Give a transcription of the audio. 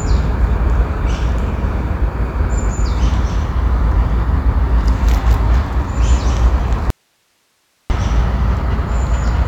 (no speech)